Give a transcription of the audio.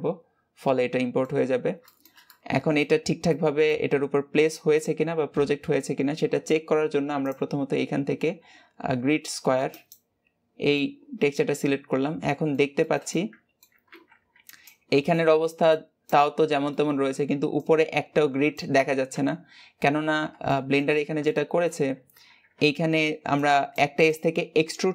ফলে এটা ইম্পোর্ট হয়ে যাবে। এখন এটা ঠিকঠাকভাবে এটার উপর প্লেস হয়েছে কিনা বা প্রজেক্ট হয়েছে কিনা সেটা চেক করার জন্য আমরা প্রথমত এখান থেকে গ্রিড স্কোয়ার এই টেক্সচারটা সিলেক্ট করলাম। এখন দেখতে পাচ্ছি এইখানের অবস্থা তাও তো যেমন তেমন রয়েছে, কিন্তু উপরে একটাও গ্রিড দেখা যাচ্ছে না, কেননা ব্লেন্ডার এখানে যেটা করেছে এইখানে আমরা একটা এজ থেকে এক্সট্রুড